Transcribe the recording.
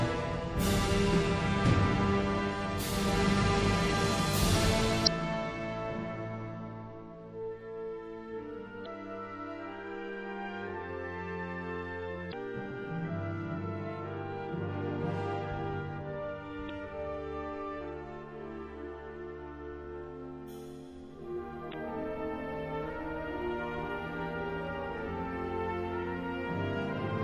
(no speech)